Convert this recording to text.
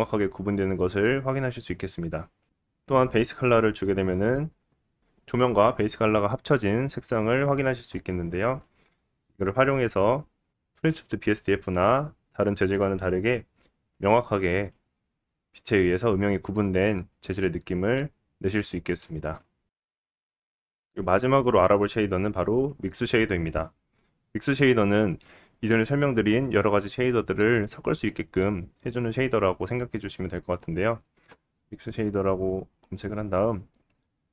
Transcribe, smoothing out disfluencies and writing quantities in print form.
정확하게 구분되는 것을 확인하실 수 있겠습니다. 또한 베이스 컬러를 주게 되면은 조명과 베이스 컬러가 합쳐진 색상을 확인하실 수 있겠는데요. 이거를 활용해서 프린스프트 BSDF나 다른 재질과는 다르게 명확하게 빛에 의해서 음영이 구분된 재질의 느낌을 내실 수 있겠습니다. 마지막으로 알아볼 쉐이더는 바로 믹스 쉐이더입니다. 믹스 쉐이더는 이전에 설명드린 여러가지 쉐이더들을 섞을 수 있게끔 해주는 쉐이더라고 생각해 주시면 될 것 같은데요. 믹스 쉐이더라고 검색을 한 다음